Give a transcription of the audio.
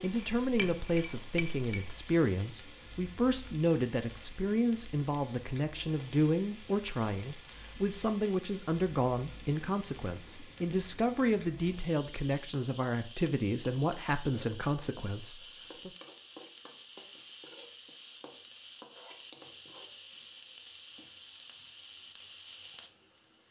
In determining the place of thinking in experience, we first noted that experience involves a connection of doing, or trying, with something which is undergone in consequence. In discovery of the detailed connections of our activities and what happens in consequence,